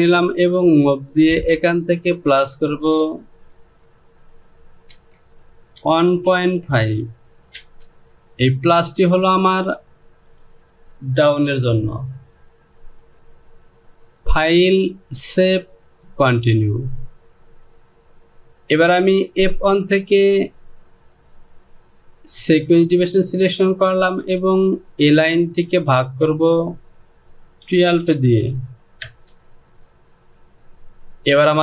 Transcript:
নিলাম এবং মপ দিয়ে এখান থেকে প্লাস করব 1.5। এই প্লাসটি হলো আমার ডাউনের জন্য। File save continue. এবার আমি F1 থেকে সিকোয়েন্স ডিভিশন সিলেকশন করলাম এবং এই লাইনটিকে ভাগ করব 12 দিয়ে। এবার